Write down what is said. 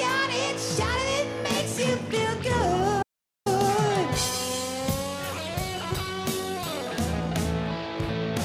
(no speech)